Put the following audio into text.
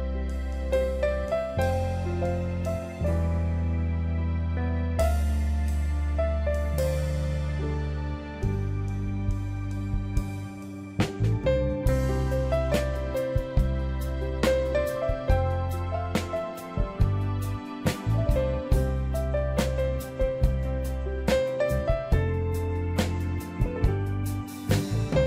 (no speech)